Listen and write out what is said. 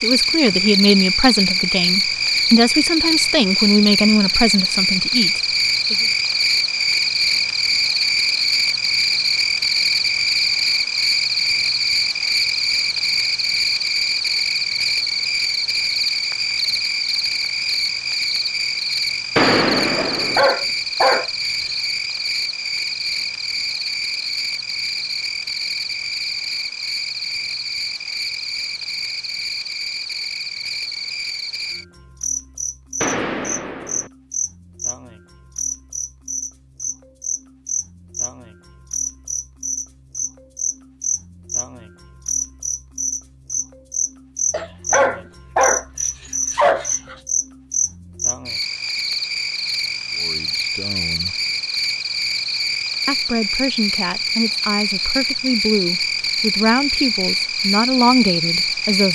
It was clear that he had made me a present of the game, and as we sometimes think when we make anyone a present of something to eat, half-bred Persian cat, and its eyes are perfectly blue, with round pupils, not elongated, as those